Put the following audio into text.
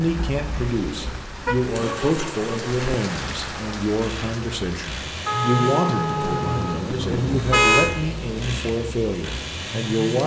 can't produce. You are approachful of your names and your conversation. You wanted to put my nose, and you have let me in for a failure, and your wife